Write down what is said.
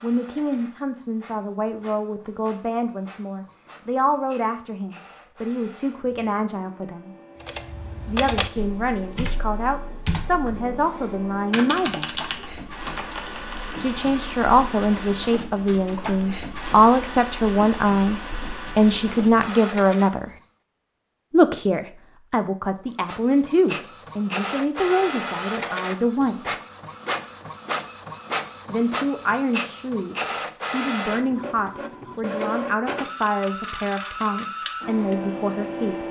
When the king and his huntsmen saw the white roe with the gold band once more, they all rode after him, but he was too quick and agile for them. The others came running, and each called out, "Someone has also been lying in my bed." She changed her also into the shape of the young queen, all except her one eye, and she could not give her another. "Look here, I will cut the apple in two, and you shall eat the rosy side and I the white." Then 2 iron shrews, heated burning hot, were drawn out of the fire with a pair of tongs, and laid before her feet.